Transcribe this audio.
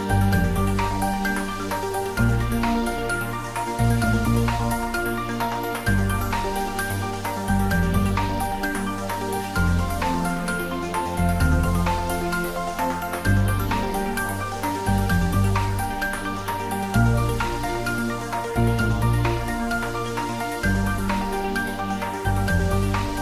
(no speech)